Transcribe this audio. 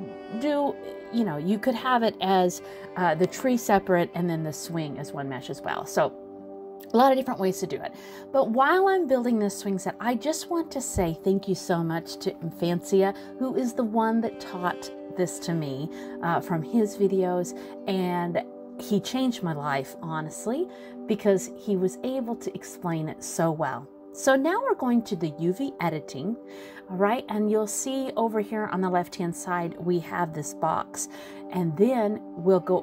do, you know, you could have it as the tree separate and then the swing as one mesh as well. So a lot of different ways to do it. But while I'm building this swing set, I just want to say thank you so much to Infancia, who is the one that taught this to me from his videos. And he changed my life, honestly, because he was able to explain it so well. So now we're going to the UV editing, all right? And you'll see over here on the left-hand side, we have this box. And then we'll go